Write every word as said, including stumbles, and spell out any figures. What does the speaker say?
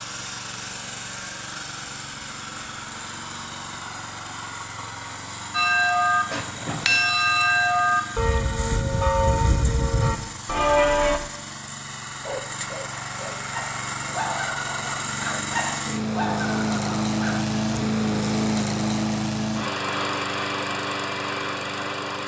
(no speech)